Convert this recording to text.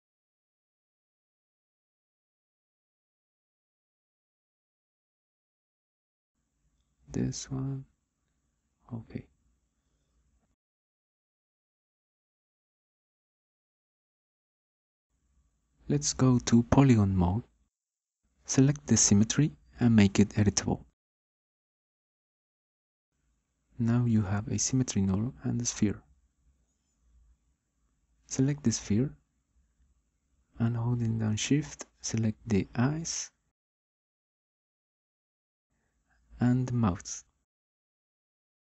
This one, okay. Let's go to polygon mode. Select the symmetry and make it editable. Now you have a symmetry node and a sphere. Select the sphere and holding down Shift, select the eyes and the mouth.